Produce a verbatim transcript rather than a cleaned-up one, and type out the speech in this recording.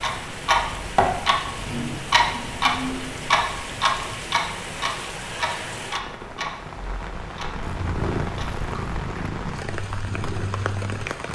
(no speech)